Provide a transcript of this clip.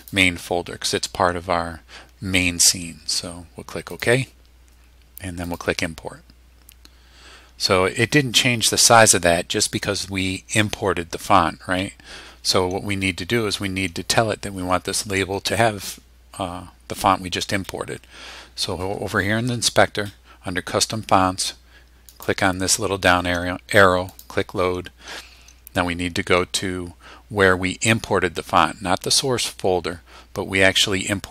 main folder because it's part of our main scene. So we'll click OK, and then we'll click import. So it didn't change the size of that just because we imported the font, right? So what we need to do is we need to tell it that we want this label to have the font we just imported. So over here in the inspector, under custom fonts, click on this little down arrow, click load. Now we need to go to where we imported the font, not the source folder, but we actually imported